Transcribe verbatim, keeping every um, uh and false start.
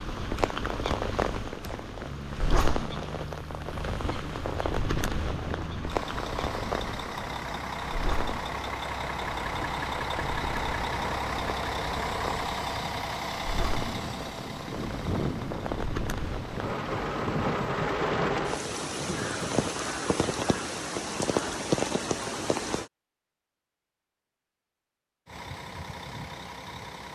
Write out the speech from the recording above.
(no speech)